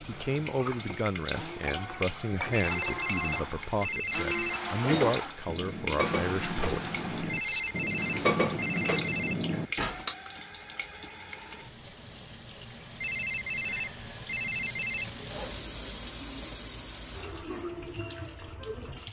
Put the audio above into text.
He came over to the gun rest and, thrusting a hand into Stephen's upper pocket, said, "A new art colour for our Irish poets."